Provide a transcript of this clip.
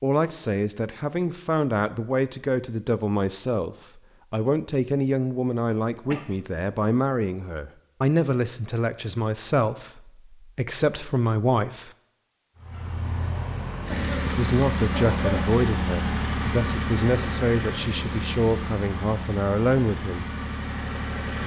All I'd say is that having found out the way to go to the devil myself, I won't take any young woman I like with me there by marrying her. I never listen to lectures myself, except from my wife. It was not that Jack had avoided her, but that it was necessary that she should be sure of having half an hour alone with him.